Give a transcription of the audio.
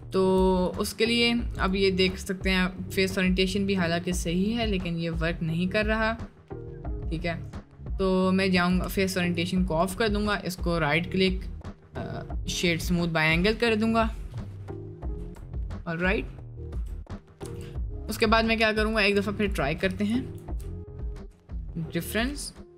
तो उसके लिए अब ये देख सकते हैं फेस ओरिएंटेशन भी हालांकि सही है लेकिन ये वर्क नहीं कर रहा। ठीक है, तो मैं जाऊँगा फेस ओरिएंटेशन को ऑफ़ कर दूँगा, इसको right click shade smooth bye angle कर दूँगा। ऑलराइट, उसके बाद मैं क्या करूँगा, एक दफ़ा फिर ट्राई करते हैं डिफरेंस